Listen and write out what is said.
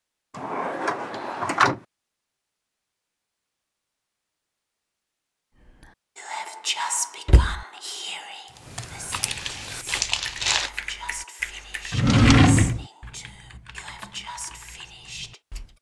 You have just begun hearing the sentence. You have just finished listening to. You have just finished